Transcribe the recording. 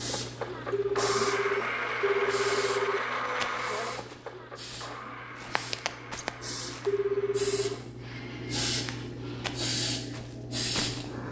(no speech)